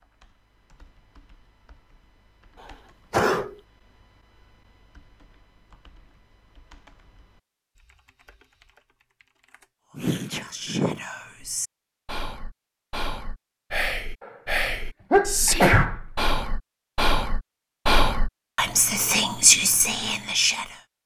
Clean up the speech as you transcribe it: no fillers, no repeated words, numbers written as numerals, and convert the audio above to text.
Shadows. Hey. See. What's the things you see in the shadow?